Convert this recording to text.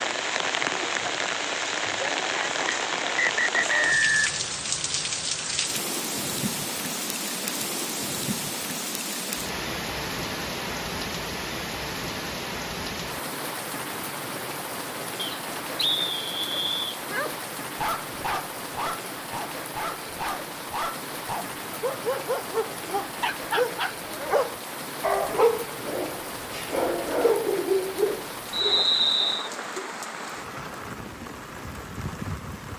(no speech)